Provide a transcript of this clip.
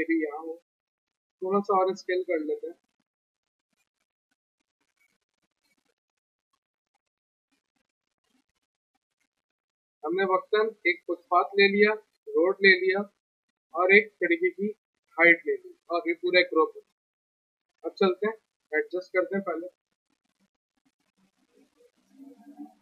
भी यहाँ हो। थोड़ा सा और स्केल कर लेते हैं। हमने वक्तन एक फुटपाथ ले लिया, रोड ले लिया और एक खिड़की की हाइट ले ली और ये पूरा क्रॉप है। अब चलते हैं, एडजस्ट करते हैं पहले।